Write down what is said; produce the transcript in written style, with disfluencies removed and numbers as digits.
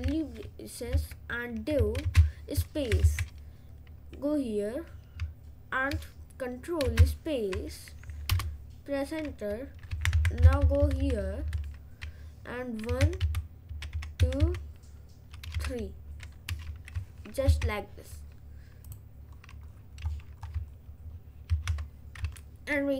analysis and do space. Go here and control space, press enter. Now go here and 1, 2, 3, just like this, and